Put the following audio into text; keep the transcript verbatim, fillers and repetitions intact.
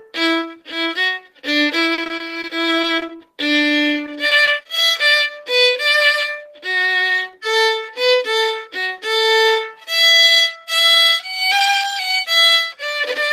(no speech)